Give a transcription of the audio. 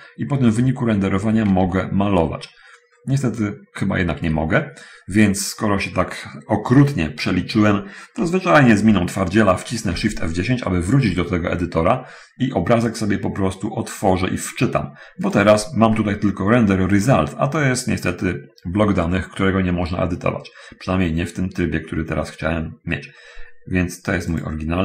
i potem w wyniku renderowania mogę malować. Niestety chyba jednak nie mogę, więc skoro się tak okrutnie przeliczyłem, to zwyczajnie z miną twardziela wcisnę Shift F10, aby wrócić do tego edytora i obrazek sobie po prostu otworzę i wczytam. Bo teraz mam tutaj tylko render result, a to jest niestety blok danych, którego nie można edytować. Przynajmniej nie w tym trybie, który teraz chciałem mieć. Więc to jest mój oryginalny